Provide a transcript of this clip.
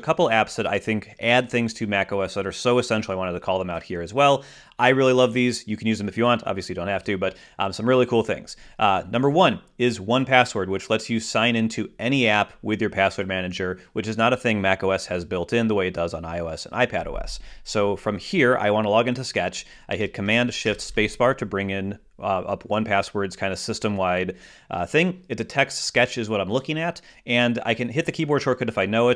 A couple apps that I think add things to macOS that are so essential, I wanted to call them out here as well. I really love these. You can use them if you want. Obviously, you don't have to, but some really cool things. Number one is 1Password, which lets you sign into any app with your password manager, which is not a thing macOS has built in the way it does on iOS and iPadOS. So from here, I want to log into Sketch. I hit Command-Shift-Spacebar to bring in up 1Password's kind of system-wide thing. It detects Sketch is what I'm looking at, and I can hit the keyboard shortcut if I know it.